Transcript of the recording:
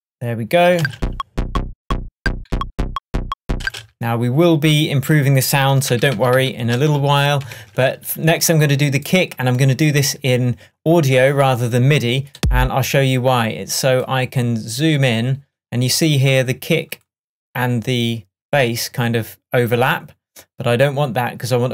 There we go. Now we will be improving the sound, so don't worry, in a little while. But next I'm going to do the kick, and I'm going to do this in audio rather than MIDI, and I'll show you why. It's so I can zoom in, and you see here the kick and the bass kind of overlap, but I don't want that because I want